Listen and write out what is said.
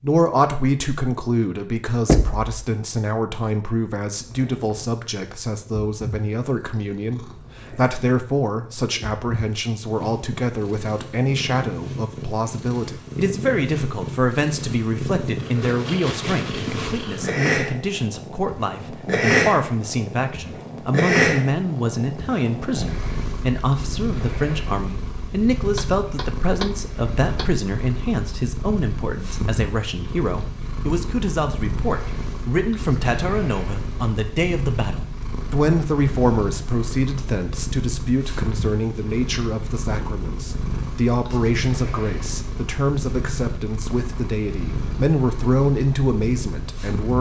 Nor ought we to conclude, because Protestants in our time prove as dutiful subjects as those of any other communion, that therefore such apprehensions were altogether without any shadow of plausibility. It is very difficult for events to be reflected in their real strength and completeness amid the conditions of court life and far from the scene of action. Among the men was an Italian prisoner, an officer of the French army, and Nicholas felt that the presence of that prisoner enhanced his own importance as a Russian hero. It was Kutuzov's report, written from Tataranovo on the day of the battle. When the reformers proceeded thence to dispute concerning the nature of the sacraments, the operations of grace, the terms of acceptance with the deity, men were thrown into amazement and were